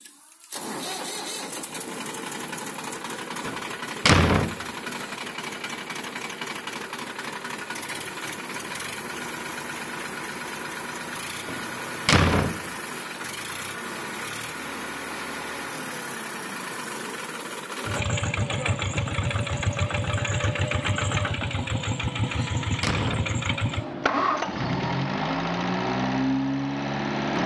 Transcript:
(no speech)